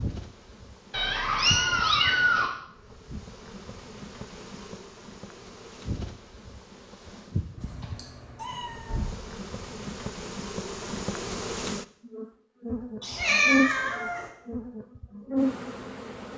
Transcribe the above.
(no speech)